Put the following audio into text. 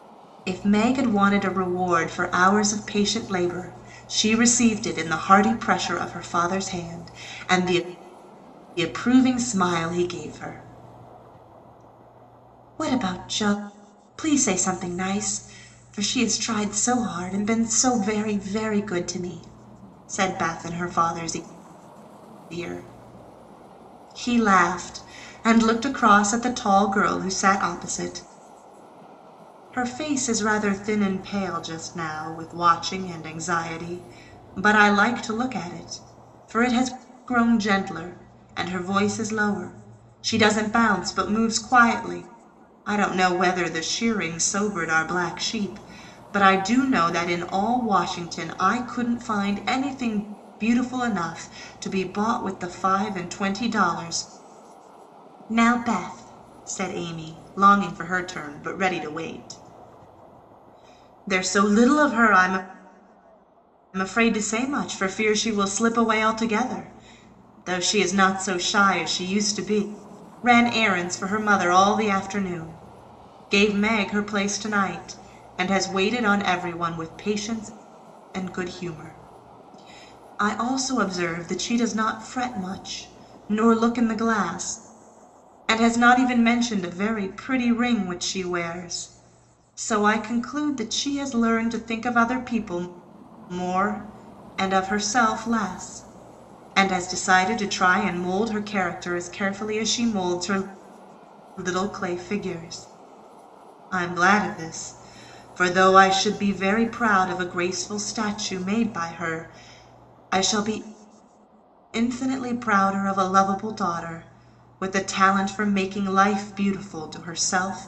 If Meg wanted a reward for hours of patient labor, she received it in the hearty pressure of her father's hand and the approving smile he gave her. "What about Jo? Please say something nice, for she has tried so hard and been so very, very good to me," said Beth in her father's ear. He laughed and looked across at the tall girl who sat opposite. "Her face is rather thin and pale just now with watching and anxiety, but I like to look at it, for it has grown gentler, and her voice is lower. She doesn't bounce, but moves quietly. I don't know whether the shearing sobered our black sheep, but I do know that in all Washington I couldn't find anything beautiful enough to be bought with the $25. "Now, Beth," said Amy, longing for her turn, but ready to wait. "There's so little of her I'm afraid to say much for fear she will slip away altogether, though she is not so shy as she used to be. Ran errands for her mother all the afternoon, gave Meg her place tonight, and has waited on everyone with patience and good humor. I also observe that she does not fret much, nor look in the glass, and has not even mentioned a very pretty ring which she wears. So I conclude that she has learned to think of other people more and of herself less, and has decided to try and mold her character as carefully as she molds her little clay figures. I am glad of this, for though I should be very proud of a graceful statue made by her, I shall be infinitely prouder of a lovable daughter with a talent for making life beautiful to herself